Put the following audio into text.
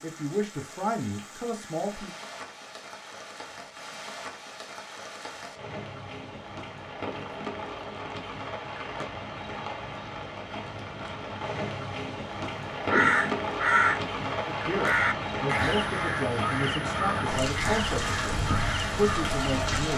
If you wish to fry meat, cut a small piece. Most of the gelatin is extracted by the processor, which is the most